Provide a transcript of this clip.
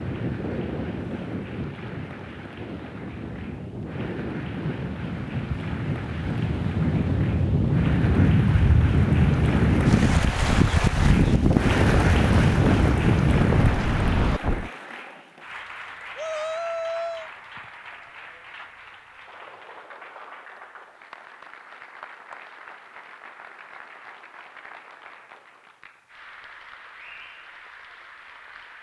(no speech)